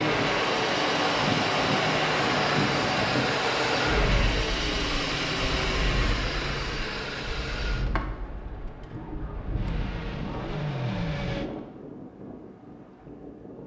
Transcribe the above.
(no speech)